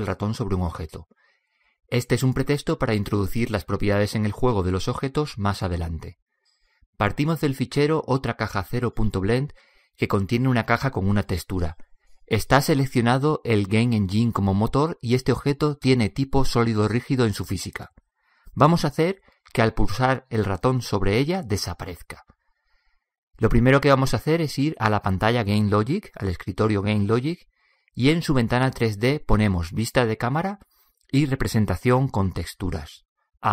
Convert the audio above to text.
el ratón sobre un objeto. Este es un pretexto para introducir las propiedades en el juego de los objetos más adelante. Partimos del fichero otra caja 0.blend que contiene una caja con una textura. Está seleccionado el Game Engine como motor y este objeto tiene tipo sólido rígido en su física. Vamos a hacer que al pulsar el ratón sobre ella desaparezca. Lo primero que vamos a hacer es ir a la pantalla GameLogic, al escritorio GameLogic, y en su ventana 3D ponemos vista de cámara y representación con texturas.